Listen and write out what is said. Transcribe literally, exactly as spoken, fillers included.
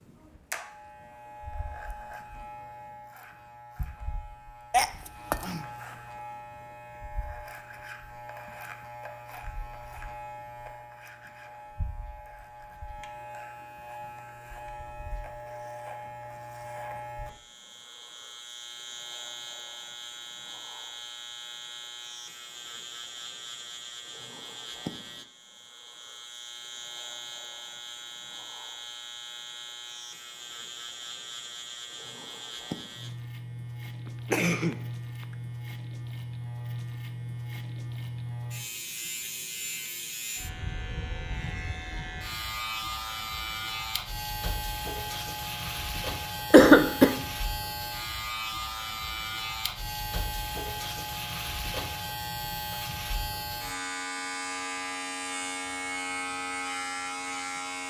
(no speech)